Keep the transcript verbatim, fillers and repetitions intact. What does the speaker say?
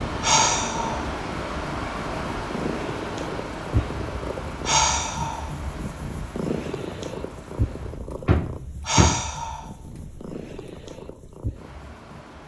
(no speech)